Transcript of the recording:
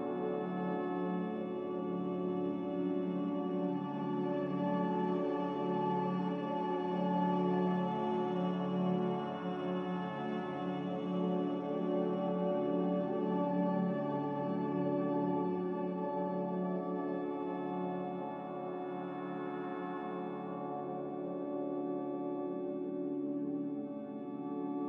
(no speech)